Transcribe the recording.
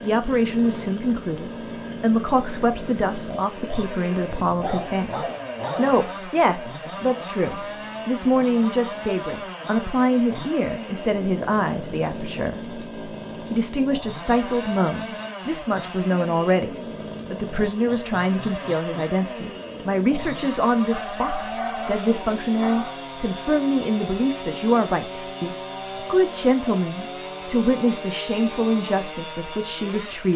The operation was soon concluded, and Lecoq swept the dust off the paper into the palm of his hand. "No, yes, that's true. This morning, just at daybreak, on applying his ear instead of his eye to the aperture, he distinguished a stifled moan. This much was known already, that the prisoner was trying to conceal his identity. My researches on this spot," said this functionary, "confirm me in the belief that you are right. These good gentlemen to witness the shameful injustice with which she was treated."